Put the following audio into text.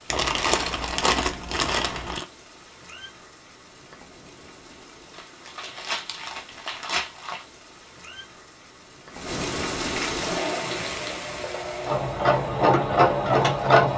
(no speech)